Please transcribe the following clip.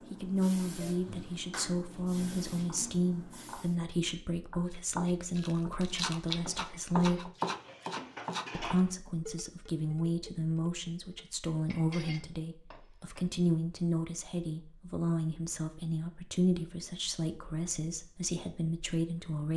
He could no more believe that he should so follow his own scheme than that he should break both his legs and go on crutches all the rest of his life. The consequences of giving way to the emotions which had stolen over him today, of continuing to notice Hetty, of allowing himself any opportunity for such slight caresses as he had been betrayed into already,